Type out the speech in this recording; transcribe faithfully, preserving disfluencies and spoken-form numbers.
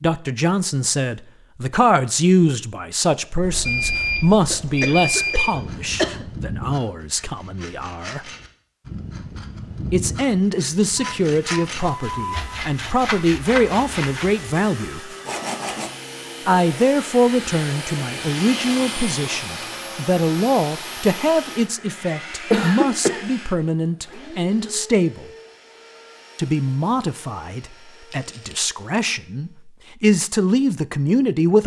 Doctor Johnson said, "The cards used by such persons must be less polished than ours commonly are." Its end is the security of property, and property very often of great value. I therefore return to my original position that a law, to have its effect, must be permanent and stable. To be modified at discretion is to leave the community without